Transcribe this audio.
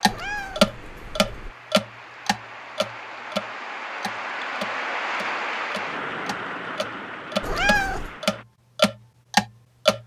(no speech)